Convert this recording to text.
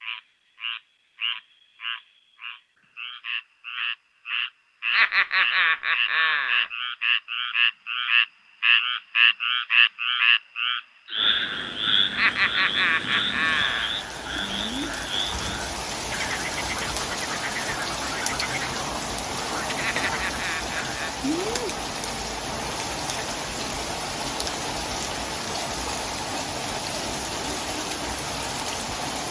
(no speech)